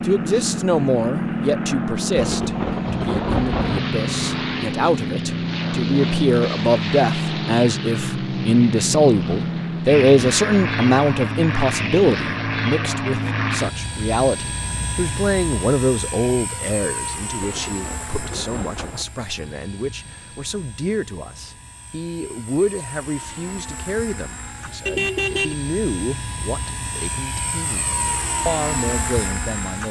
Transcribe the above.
To exist no more, yet to persist, to be in the abyss, yet out of it, to reappear above death, as if indissoluble, there is a certain amount of impossibility mixed with such reality. He was playing one of those old airs into which he put so much expression and which were so dear to us. He would have refused to carry them, he said, if he knew what they contained. Far more brilliant than my